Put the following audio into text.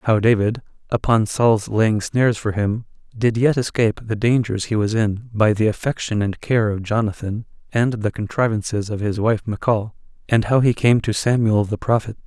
how David, upon Saul's laying snares for him, did yet escape the dangers he was in by the affection and care of Jonathan, and the contrivances of his wife Michal, and how he came to Samuel the prophet.